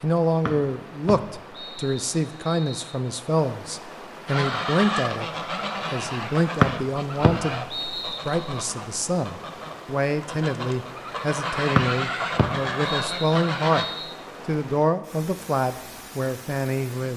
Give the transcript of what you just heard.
He no longer looked to receive kindness from his fellows, and he blinked at it as he blinked at the unwanted brightness of the sun, way timidly, hesitatingly, but with a swelling heart, to the door of the flat where Fanny lived.